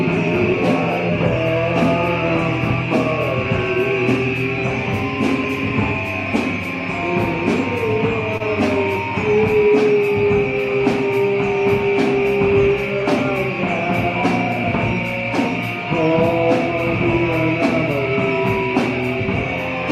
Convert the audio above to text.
(no speech)